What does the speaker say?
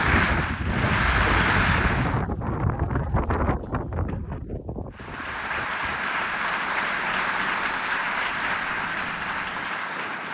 (no speech)